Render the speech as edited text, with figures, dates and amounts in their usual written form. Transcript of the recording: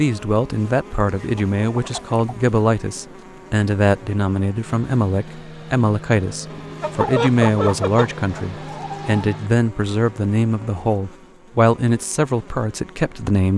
These dwelt in that part of Idumea which is called Gebalitis, and that denominated from Amalek, Amalekitis, for Idumea was a large country, and it then preserved the name of the whole, while in its several parts it kept the name